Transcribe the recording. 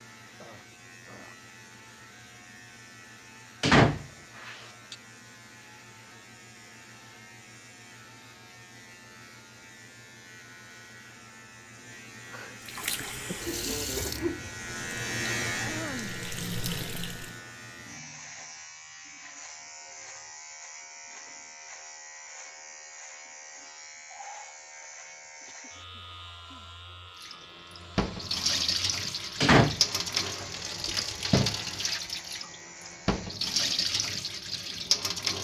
(no speech)